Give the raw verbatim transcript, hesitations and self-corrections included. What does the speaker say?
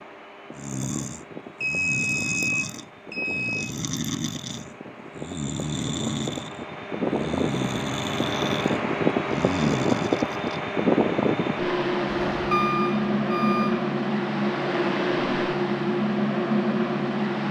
(no speech)